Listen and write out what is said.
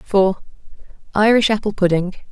4. Irish apple pudding.